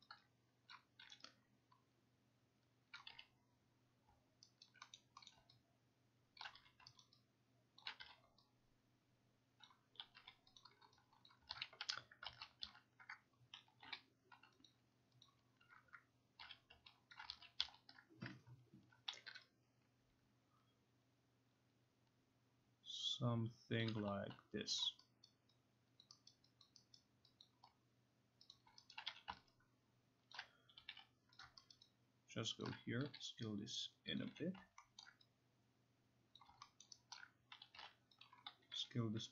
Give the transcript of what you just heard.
Something like this. Just go here, scale this in a bit. Scale this